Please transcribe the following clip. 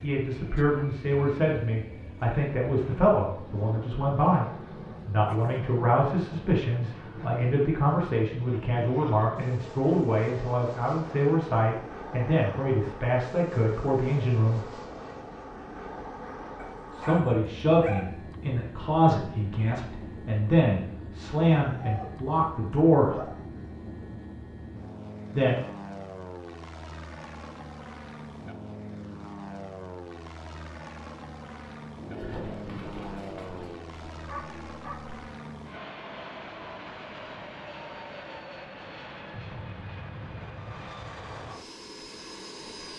He had disappeared when the sailor said to me, "I think that was the fellow, the one that just went by." Not wanting to arouse his suspicions, I ended the conversation with a casual remark and then strolled away until I was out of the sailor's sight, and then hurried as fast as I could toward the engine room. "Somebody shoved me in the closet," he gasped, and then slammed and locked the door. Then